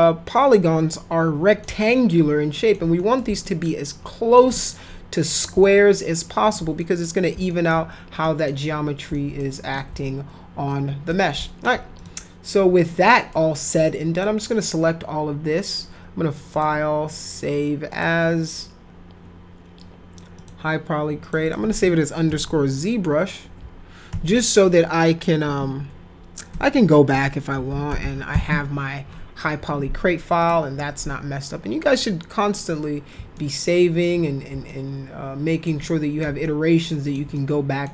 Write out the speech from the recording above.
polygons are rectangular in shape, and we want these to be as close to squares as possible because it's going to even out how that geometry is acting on the mesh. All right, so with that all said and done, I'm just going to select all of this. I'm going to file, save as, high poly create. I'm going to save it as _ZBrush just so that I can go back if I want and I have my high poly crate file and that's not messed up. And you guys should constantly be saving and making sure that you have iterations that you can go back